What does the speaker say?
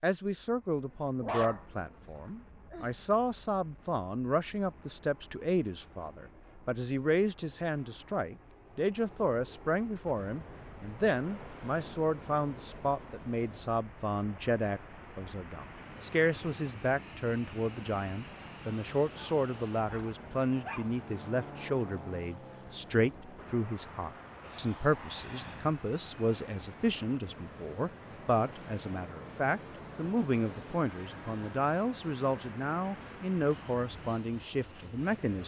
As we circled upon the broad platform, I saw Sab Thon rushing up the steps to aid his father, but as he raised his hand to strike, Dejah Thoris sprang before him, and then my sword found the spot that made Sab Thon Jeddak of Zardam. Scarce was his back turned toward the giant, than the short sword of the latter was plunged beneath his left shoulder blade, straight through his heart. In purposes, the compass was as efficient as before, but, as a matter of fact, the moving of the pointers upon the dials resulted now in no corresponding shift of the mechanism